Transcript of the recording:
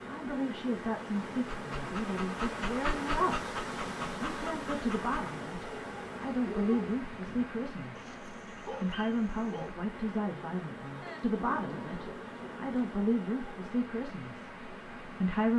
I believe she has got some secret that is just wearing her out. We can't get to the bottom of it. I don't believe Ruth will see Christmas. And Hiram Powell wiped his eyes violently. To the bottom of it. I don't believe Ruth will see Christmas. And Hiram